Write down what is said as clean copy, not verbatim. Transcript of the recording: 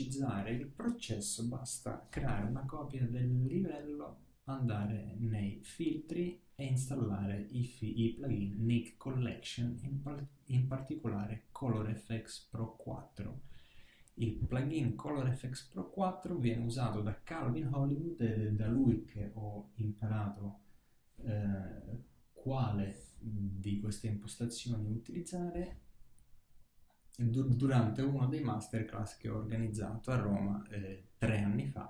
il processo basta creare una copia del livello, andare nei filtri e installare i plugin Nik Collection, in particolare ColorFX Pro 4. Il plugin ColorFX Pro 4 viene usato da Calvin Hollywood ed è da lui che ho imparato quale di queste impostazioni utilizzare durante uno dei masterclass che ho organizzato a Roma 3 anni fa.